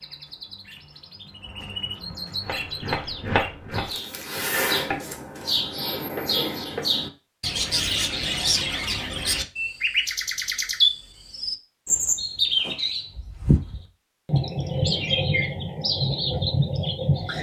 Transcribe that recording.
(no speech)